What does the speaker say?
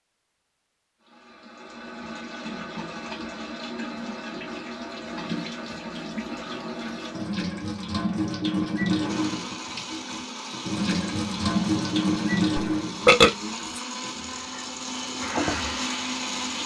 (no speech)